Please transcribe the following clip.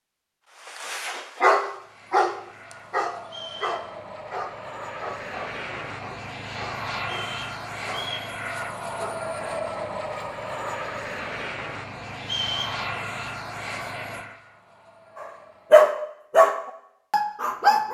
(no speech)